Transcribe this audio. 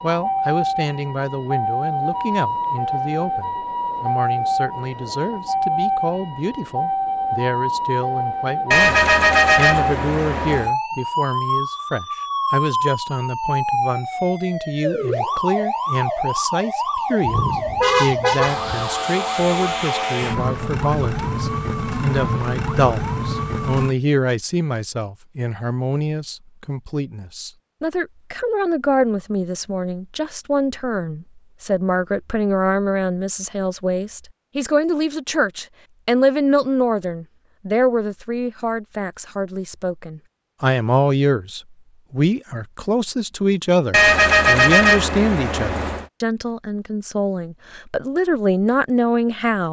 Well, I was standing by the window and looking out into the open. The morning certainly deserves to be called beautiful. The air is still and quite warm, and the verdure here before me is fresh. I was just on the point of unfolding to you in clear and precise periods the exact and straightforward history of our frivolities and of my dulness. Only here I see myself in harmonious completeness. "Mother, come round the garden with me this morning, just one turn," said Margaret, putting her arm around Mrs. Hale's waist. "He's going to leave the church and live in Milton Northern." There were the three hard facts hardly spoken. "I am all yours. We are closest to each other, and we understand each other." Gentle and consoling, but literally not knowing how.